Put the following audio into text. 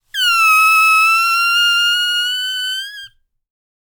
(no speech)